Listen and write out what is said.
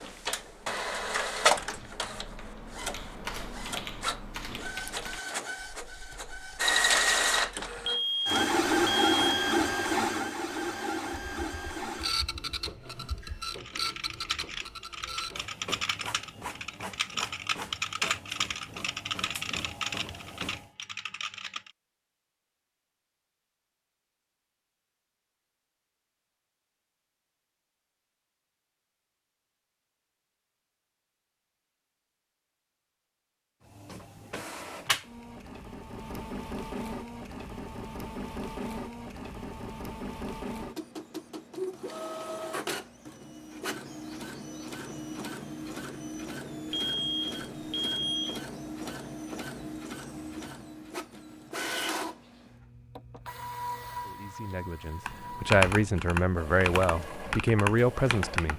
Negligence, which I have reason to remember very well, became a real presence to me.